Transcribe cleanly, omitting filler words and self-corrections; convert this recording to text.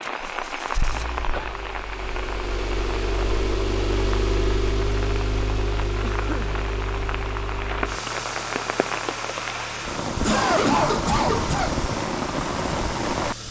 (no speech)